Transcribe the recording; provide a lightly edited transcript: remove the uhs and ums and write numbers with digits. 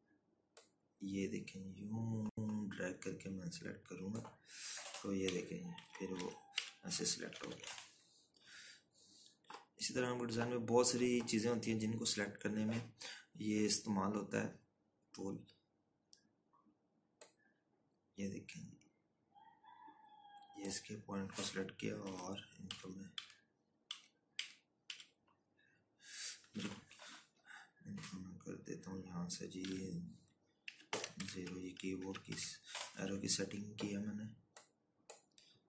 ये देखें, यूं ड्रैग करके मैं सिलेक्ट करूँगा तो ये देखें फिर वो ऐसे सिलेक्ट हो गया। इसी तरह हमको डिज़ाइन में बहुत सारी चीज़ें होती हैं जिनको सिलेक्ट करने में ये इस्तेमाल होता है टूल। ये देखें, ये इसके पॉइंट को सिलेक्ट किया और इनको मैं कर देता हूँ यहाँ से जी 0। ये कीबोर्ड की एरो की सेटिंग की है मैंने।